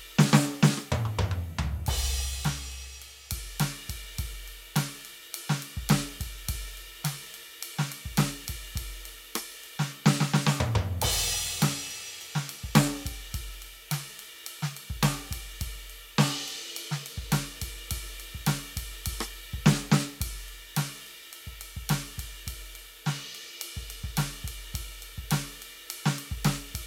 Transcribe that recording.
(no speech)